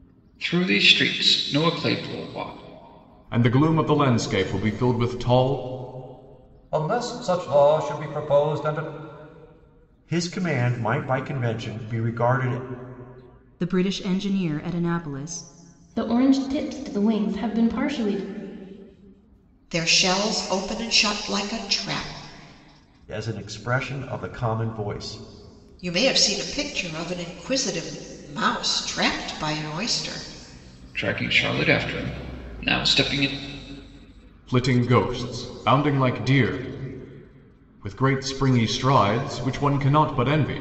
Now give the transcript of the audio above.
Through these streets, Noah Claypool walked. And the gloom of the landscape will be filled with tall... Unless such law should be proposed under... His command might by convention be regarded... The British engineer at Annapolis. The orange tips to the wings have been partially... Their shells open and shut like a trap. As an expression of the common voice. You may have seen a picture of an inquisitive mouse trapped by an oyster. Dragging Charlotte after him, now stepping in. Flitting ghosts, bounding like deer, with great springy strides which one cannot but envy.